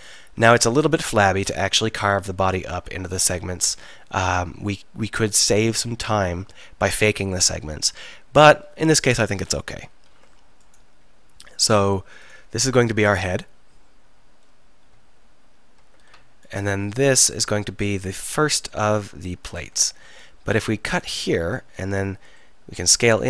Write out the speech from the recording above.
Now it's a little bit flabby to actually carve the body up into the segments. We could save some time by faking the segments, but in this case I think it's okay. So this is going to be our head, and then this is going to be the first of the plates. But if we cut here and then we can scale